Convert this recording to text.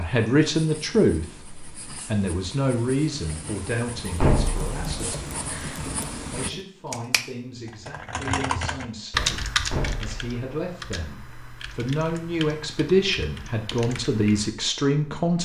had written the truth, and there was no reason for doubting its veracity. They should find things exactly in the same state as he had left them, for no new expedition had gone to these extreme continents